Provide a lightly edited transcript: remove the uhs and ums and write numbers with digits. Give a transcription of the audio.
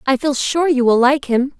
I feel sure you will like him.